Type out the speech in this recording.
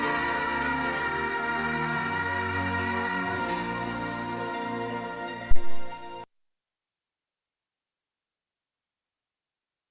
(no speech)